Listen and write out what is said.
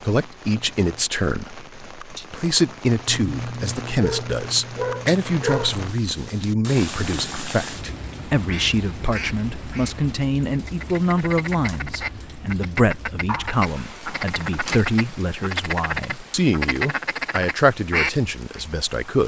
Collect each in its turn. Place it in a tube, as the chemist does. Add a few drops of resin, and you may produce an effect. Every sheet of parchment must contain an equal number of lines, and the breadth of each column had to be 30 letters wide. Seeing you, I attracted your attention as best I could.